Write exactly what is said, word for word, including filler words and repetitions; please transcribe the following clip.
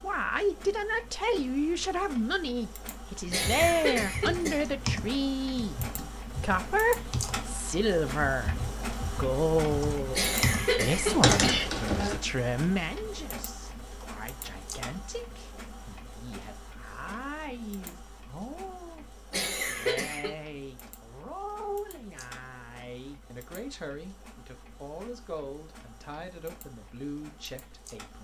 Why, did I not tell you you should have money? It is there, under the tree. Copper, silver, gold. This one is tremendous, quite gigantic. He has eyes. Oh, great, rolling eye. In a great hurry, he took all his gold and tied it up in the blue checked apron.